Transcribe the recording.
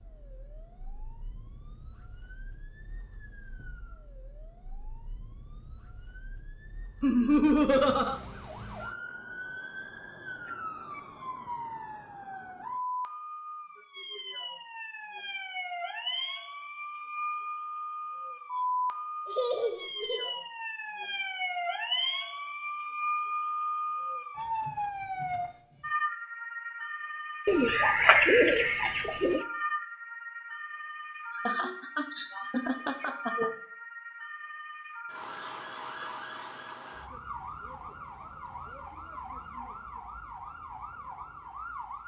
(no speech)